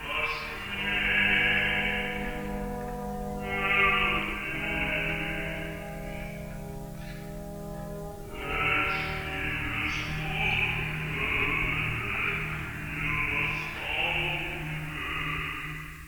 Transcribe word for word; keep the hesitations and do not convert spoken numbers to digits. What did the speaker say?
(no speech)